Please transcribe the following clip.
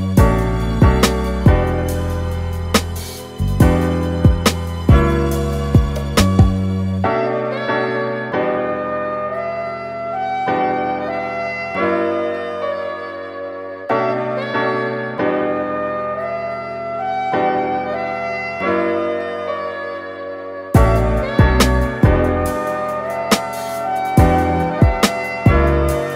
(no speech)